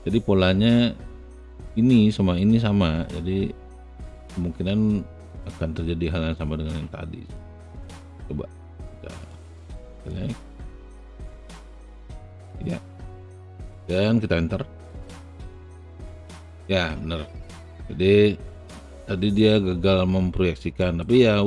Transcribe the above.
Jadi polanya ini sama ini sama, jadi kemungkinan akan terjadi hal yang sama dengan yang tadi. Coba kita select ya, dan kita enter ya, benar. Jadi tadi dia gagal memproyeksikan, tapi ya